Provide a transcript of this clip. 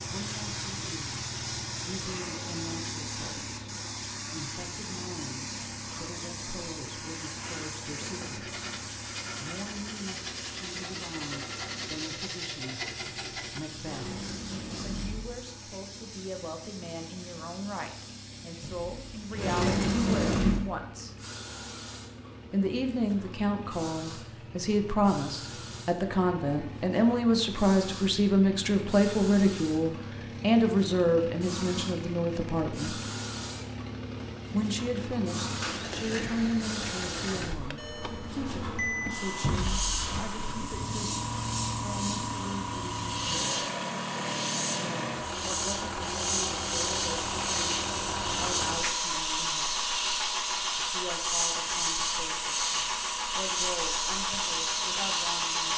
Usually emotional infected minds that are exposed will disclose their secrets. More need to the divine than the traditions. Macbeth. But you were supposed to be a wealthy man in your own right, and so in reality you were once. In the evening the Count called, as he had promised, at the convent, and Emily was surprised to perceive a mixture of playful ridicule and of reserve in his mention of the north apartment. When she had finished, she returned the miniature to the alarm. "Keep it," said she. "I will keep it till without wanting